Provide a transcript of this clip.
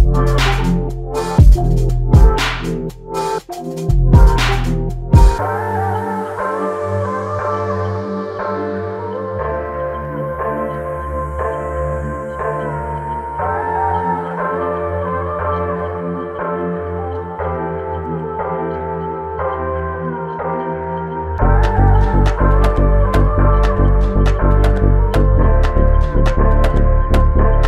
(no speech)